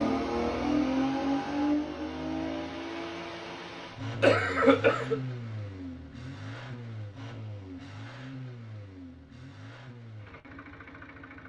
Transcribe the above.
(no speech)